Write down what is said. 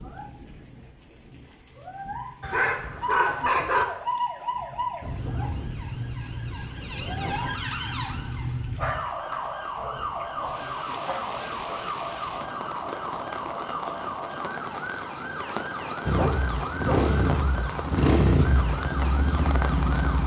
(no speech)